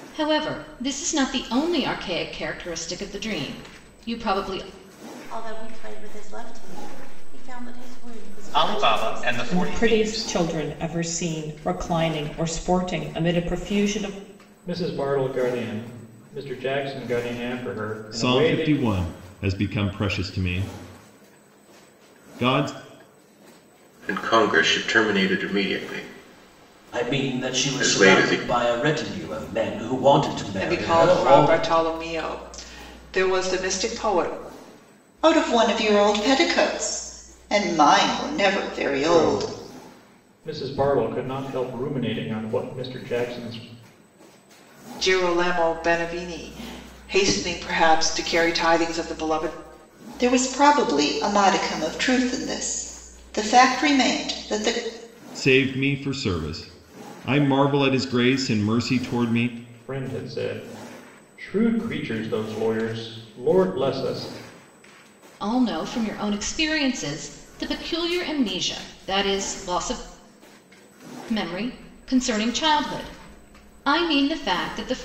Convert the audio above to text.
However, this is not the only archaic characteristic of the dream. You probably... Although he played with his left hand, he found that his wound was... Alibaba and the 40 prettiest children ever seen, reclining or sporting amid a profusion of... Mrs. Bartle Guardian, Mr. Jackson guarding after her... Psalm 51 has become precious to me. God's... And Congress should terminate it immediately. I mean that she was surrounded by a retinue of men who wanted to marry her. And be called Fra Bartolomeo. There was the mystic poet. Out of one of your old petticoats, and mine were never very old. Mrs. Bartle could not help ruminating on what Mr. Jackson's... Girolamo Benavini, hastening perhaps to carry tidings of the beloved. There was probably a modicum of truth in this. The fact remained that the... Saved me for service. I marvel at his grace and mercy toward me. Friend had said, shrewd creatures, those lawyers. Lord bless us. All know from your own experiences the peculiar amnesia, that is, loss of memory, concerning childhood. I mean the fact that the